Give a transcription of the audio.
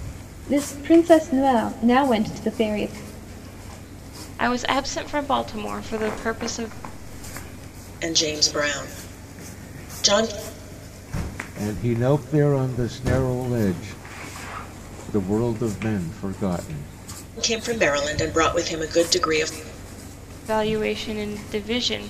This Princess Noelle now went to the fairies. I was absent from Baltimore for the purpose of... And James Brown. John... And he knelt there on this narrow ledge, the world of men forgotten. Came from Maryland and brought with him a good degree of... valuation and division.